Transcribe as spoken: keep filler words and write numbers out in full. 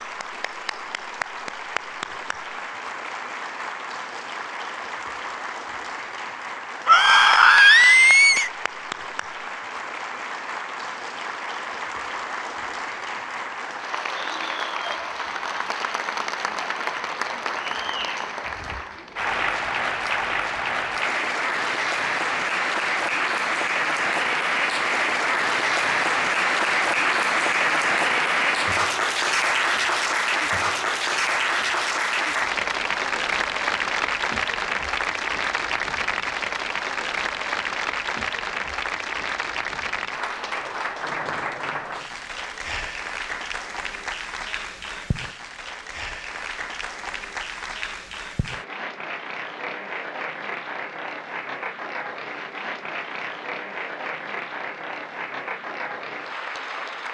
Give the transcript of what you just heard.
(no speech)